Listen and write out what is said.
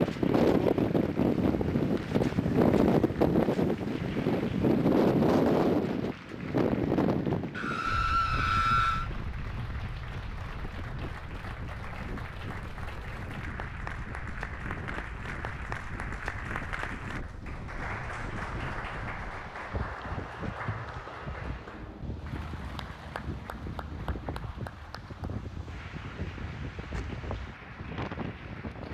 (no speech)